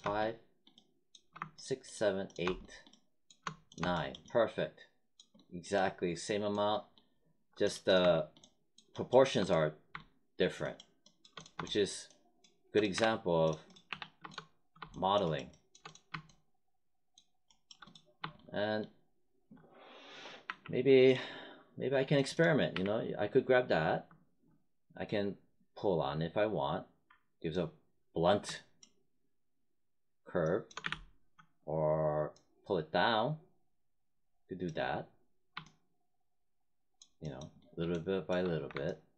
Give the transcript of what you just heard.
5, 6, 7, 8, 9. Perfect. Exactly same amount, just the proportions are different, which is a good example of modeling. And maybe I can experiment, you know, I could grab that, I can pull on if I want, gives a blunt curve, or pull it down, could do that, you know, little bit by little bit,